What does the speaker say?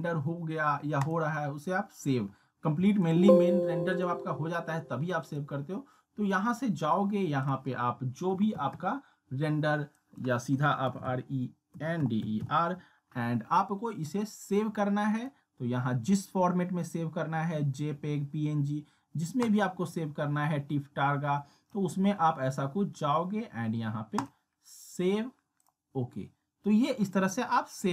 Render हो गया या हो रहा है उसे आप save, complete mainly main render जब आपका हो जाता है तभी आप सेव करते हो। तो यहाँ से जाओगे, यहाँ पे आप जो भी आपका रेंडर या सीधा आप RENDER एंड आपको इसे सेव करना है। तो यहाँ जिस फॉर्मेट में सेव करना है, JPEG, PNG, जिसमें भी आपको सेव करना है, TIFF, टारगा, तो उसमें आप ऐसा कुछ जाओगे एंड यहाँ पे सेव ओके। तो ये इस तरह से आप सेव